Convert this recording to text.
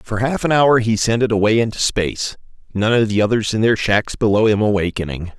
For half an hour, he sent it away into space, none of the others in their shacks below him awakening.